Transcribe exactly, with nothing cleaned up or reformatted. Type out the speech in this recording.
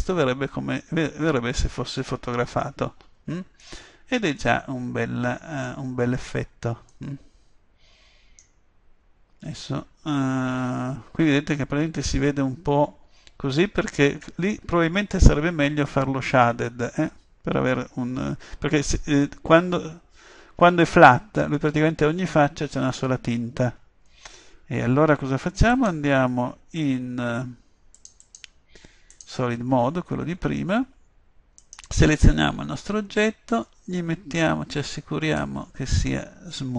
questo verrebbe, come, verrebbe se fosse fotografato, mm? ed è già un bel, uh, un bel effetto. Mm? Adesso uh, qui vedete che praticamente si vede un po' così, perché lì probabilmente sarebbe meglio farlo shaded, eh? per avere un perché se, eh, quando, quando è flat lui praticamente ogni faccia c'è una sola tinta. E allora cosa facciamo? Andiamo in uh, solid mode, quello di prima, selezioniamo il nostro oggetto, gli mettiamo, ci assicuriamo che sia smooth